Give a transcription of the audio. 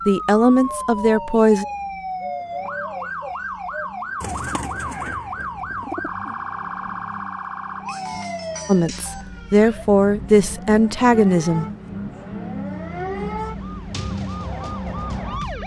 the elements of their poison. Therefore, this antagonism